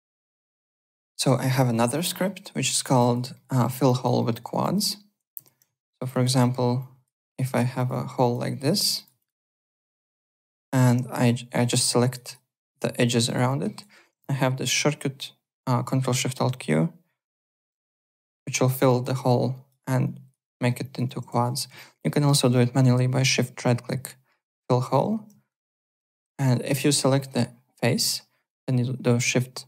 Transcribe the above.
So I have another script which is called fill hole with quads. So for example, if I have a hole like this, and I just select the edges around it, I have this shortcut Ctrl-Shift-Alt-Q, which will fill the hole and make it into quads. You can also do it manually by Shift right-click, fill hole. And if you select the face, then you do Shift